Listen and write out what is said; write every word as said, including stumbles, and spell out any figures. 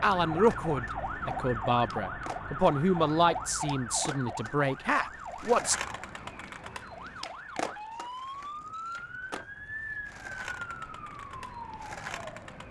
Alan Rookwood, echoed Barbara, upon whom a light seemed suddenly to break. Ha! What's...